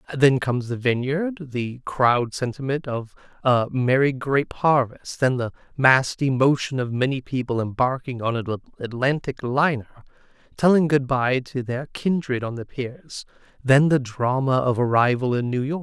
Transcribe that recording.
Then comes the vineyard, the crowd sentiment of merry grape harvest, then the massed emotion of many people embarking on an Atlantic liner, telling goodbye to their kindred on the piers, then the drama of arrival in New York.